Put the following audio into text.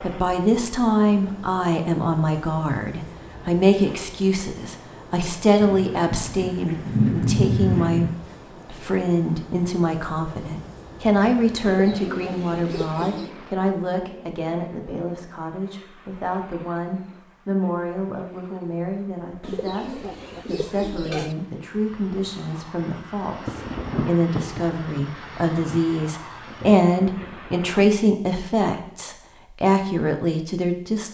But by this time, I am on my guard. I make excuses. I steadily abstain from taking my friend into my confidence. Can I return to Greenwater Broad? Can I look again at the bailiff's cottage without the one memorial of little Mary that I possess? So separating the true conditions from the false in the discovery of disease and in tracing effects accurately to their